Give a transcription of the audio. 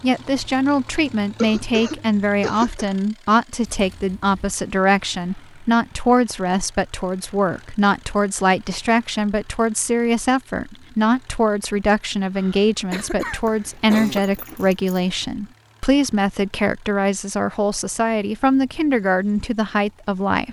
Yet this general treatment may take, and very often ought to take, the opposite direction. Not towards rest, but towards work. Not towards light distraction, but towards serious effort. Not towards reduction of engagements, but towards energetic regulation. Ple's method characterizes our whole society from the kindergarten to the height of life.